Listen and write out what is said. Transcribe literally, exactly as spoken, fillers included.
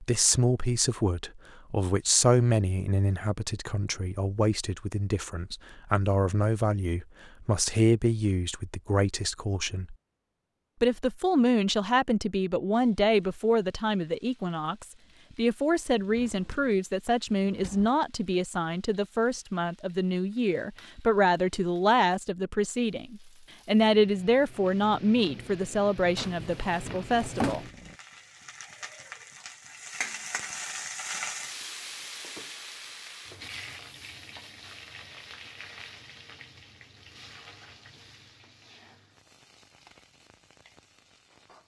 This small piece of wood, of which so many in an inhabited country are wasted with indifference and are of no value, must here be used with the greatest caution. But if the full moon shall happen to be but one day before the time of the equinox, the aforesaid reason proves that such moon is not to be assigned to the first month of the new year, but rather to the last of the preceding, and that it is therefore not meet for the celebration of the Paschal festival.